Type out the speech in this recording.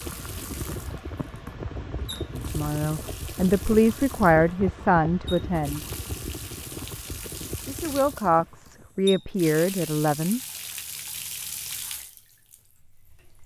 Tomorrow. And the police required his son to attend. Mr. Wilcox reappeared at 11.